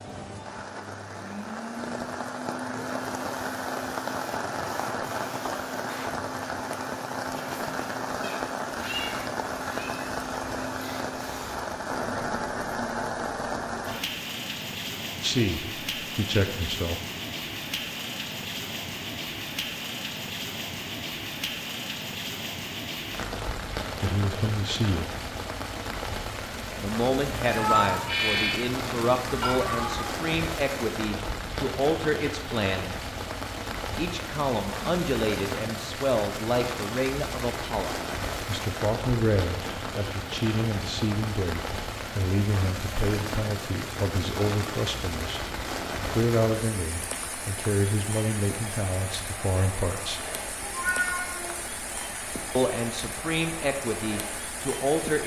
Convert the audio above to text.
C. He checked himself. But he was coming to see you. The moment had arrived for the incorruptible and supreme equity to alter its plan. Each column undulated and swelled like the ring of Apollo. Mr. Faulkner raved after cheating and deceiving Blake, and leaving him to pay the penalty of his over-trustfulness, cleared out of England and carried his money-making talents to foreign parts. And supreme equity to alter